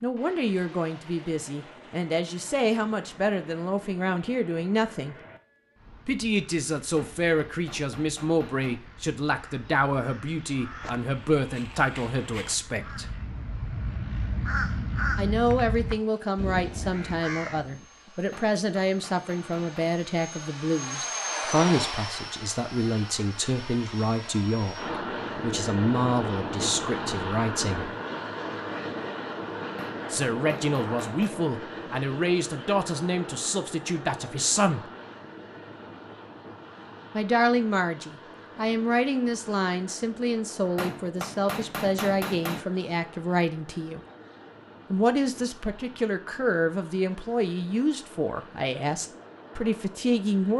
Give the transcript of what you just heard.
No wonder you're going to be busy. And as you say, how much better than loafing around here doing nothing. Pity it is that so fair a creature as Miss Mowbray should lack the dower her beauty and her birth entitle her to expect. I know everything will come right sometime or other, but at present I am suffering from a bad attack of the blues. Finest passage is that relating Turpin's ride to York, which is a marvel of descriptive writing. Sir Reginald was weeful, and erased a daughter's name to substitute that of his son. My darling Margie, I am writing this line simply and solely for the selfish pleasure I gain from the act of writing to you. And what is this particular curve of the employee used for? I asked. Pretty fatiguing work.